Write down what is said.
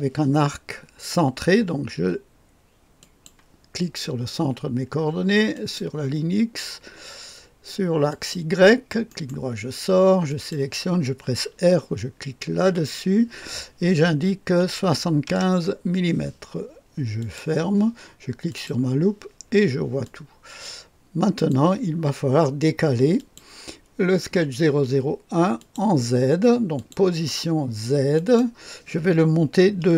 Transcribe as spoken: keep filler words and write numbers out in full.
avec un arc centré. Donc je clique sur le centre de mes coordonnées, sur la ligne X, sur l'axe Y, clic droit, je sors, je sélectionne, je presse R, je clique là-dessus et j'indique soixante-quinze millimètres. Je ferme, je clique sur ma loupe et je vois tout. Maintenant, il va falloir décaler le sketch zéro zéro un en Z, donc position Z. Je vais le monter de